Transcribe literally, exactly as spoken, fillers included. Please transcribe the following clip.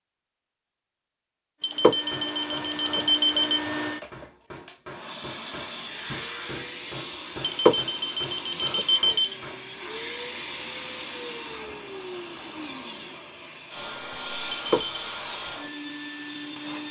(no speech)